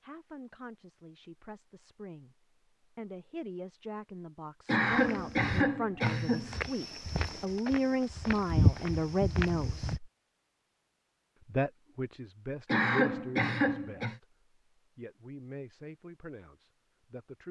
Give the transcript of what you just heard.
Half unconsciously, she pressed the spring, and a hideous jack-in-the-box sprang out to confront her with a squeak, a leering smile, and a red nose. That which is best administered is best, yet we may safely pronounce that the truth